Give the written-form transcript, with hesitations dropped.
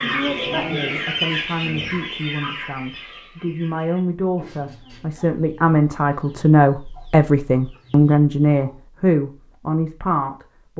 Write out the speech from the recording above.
Do you expect me at any time in the future, you understand, to give you my only daughter? I certainly am entitled to know everything. Young engineer who, on his part,